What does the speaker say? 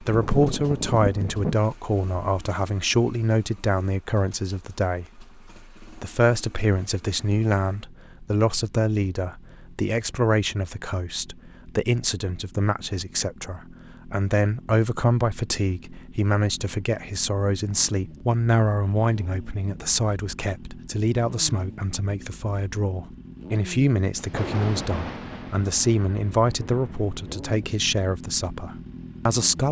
The reporter retired into a dark corner after having shortly noted down the occurrences of the day. The first appearance of this new land, the loss of their leader, the exploration of the coast, the incident of the matches, etc. And then, overcome by fatigue, he managed to forget his sorrows in sleep. One narrow and winding opening at the side was kept, to lead out the smoke and to make the fire draw. In a few minutes the cooking was done, and the seaman invited the reporter to take his share of the supper. As a scullion